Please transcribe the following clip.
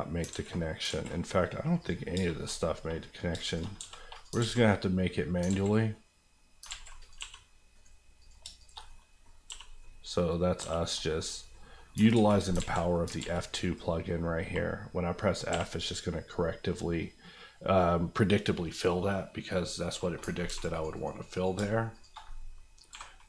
make the connection. In fact, I don't think any of this stuff made the connection. We're just gonna have to make it manually. So that's us just utilizing the power of the F2 plugin right here. When I press F, it's just gonna correctively, predictably fill that, because that's what it predicts that I would want to fill there.